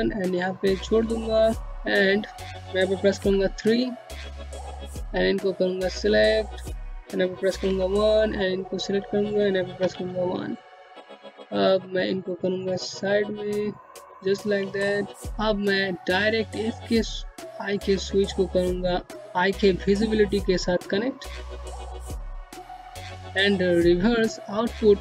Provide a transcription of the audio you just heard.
And यहाँ पे छोड़ दूंगा एंड मैं पे प्रेस करूँगा 3 एंड इनको करूँगा सिलेक्ट एंड यहाँ पे प्रेस करूँगा 1 एंड इनको सिलेक्ट करूँगा एंड यहाँ पे प्रेस करूँगा 1। अब मैं इनको करूँगा साइड में जस्ट लाइक दैट। अब मैं डायरेक्ट आई के स्विच को करूँगा आई के विजिबिलिटी के साथ कनेक्ट एंड रिवर्स आउटपुट